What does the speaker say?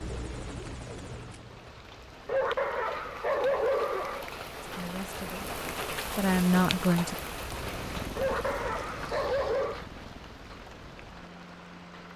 But I am not going to